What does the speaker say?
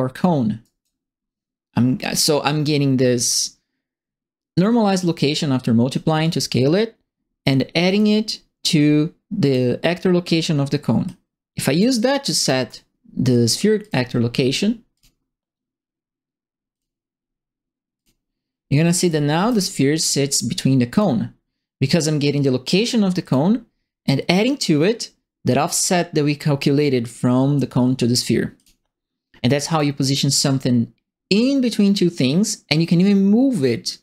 or cone. So I'm getting this normalized location after multiplying to scale it and adding it to the actor location of the cone. If I use that to set the sphere actor location, you're going to see that now the sphere sits between the cone because I'm getting the location of the cone and adding to it that offset that we calculated from the cone to the sphere. And that's how you position something in between two things, and you can even move it